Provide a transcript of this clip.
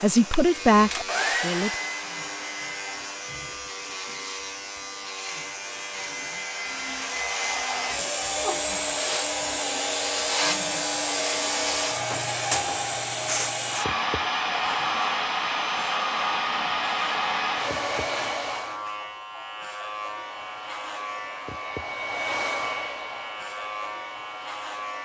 As he put it back, Philip